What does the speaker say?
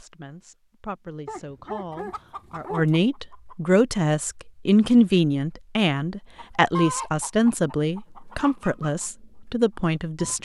vestments, properly so called, are ornate, grotesque, inconvenient, and, at least ostensibly, comfortless to the point of distress.